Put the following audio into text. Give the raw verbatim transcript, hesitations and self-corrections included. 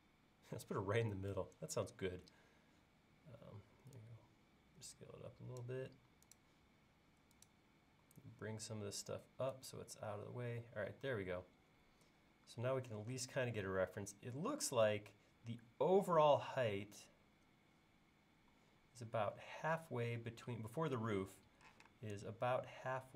Let's put it right in the middle. That sounds good. Um, there you go. Just scale it up a little bit. Bring some of this stuff up so it's out of the way. All right, there we go. So now we can at least kind of get a reference. It looks like the overall height is about halfway between, before the roof, is about halfway